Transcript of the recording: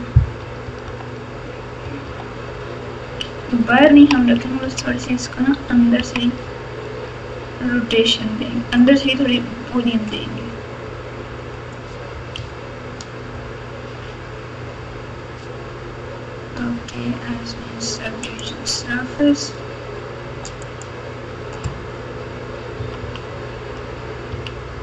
बाहर नहीं हम रखेंगे, बस थोड़ी सी इसको ना अंदर से रोटेशन देंगे, अंदर से ही थोड़ी वॉल्यूम देंगे। Okay, as subdivision surface